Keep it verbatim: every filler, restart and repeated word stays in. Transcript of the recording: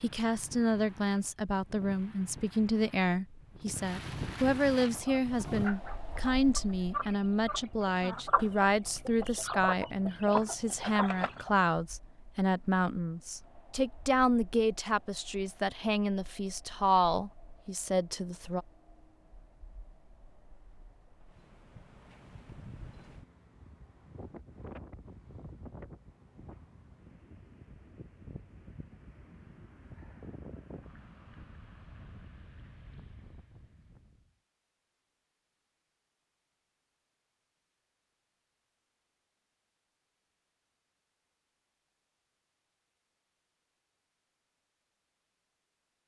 He cast another glance about the room, and speaking to the air, he said, "Whoever lives here has been kind to me, and I'm much obliged." He rides through the sky and hurls his hammer at clouds and at mountains. "Take down the gay tapestries that hang in the feast hall," he said to the thrall.